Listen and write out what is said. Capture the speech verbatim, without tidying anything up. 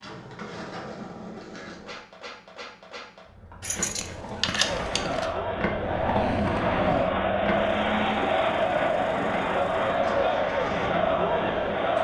(no speech)